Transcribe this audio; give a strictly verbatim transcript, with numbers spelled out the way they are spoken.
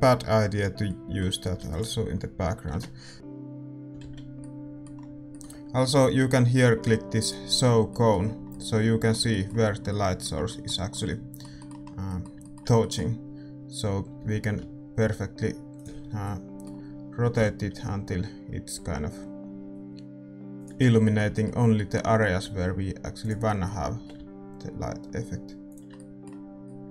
bad idea to use that also in the background. Also, you can here click this show cone, so you can see where the light source is actually uh, touching. So we can perfectly uh, rotate it until it's kind of illuminating only the areas where we actually wanna have the light effect.